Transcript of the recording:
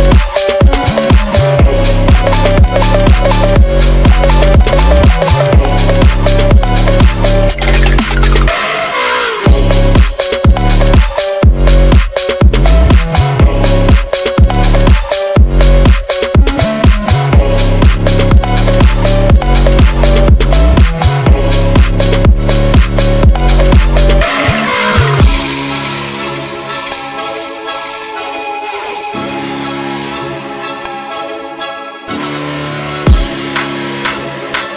(no speech)